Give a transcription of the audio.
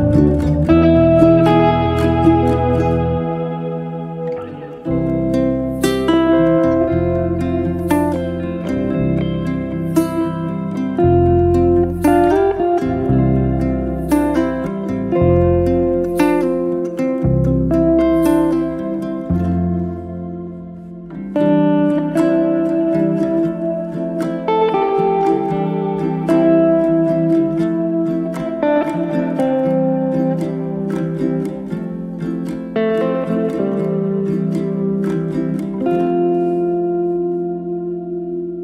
(no speech)